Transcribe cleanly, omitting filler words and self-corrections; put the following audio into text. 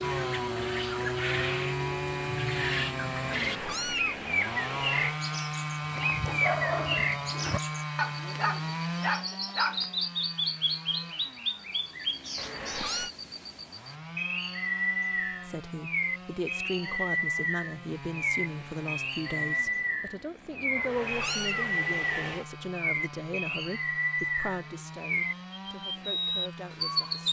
said he, with the extreme quietness of manner he had been assuming for the last few days. "But I don't think you will go a-walking again with your pony at such an hour of the day in a hurry," with proud disdain, till her throat curved outwards like a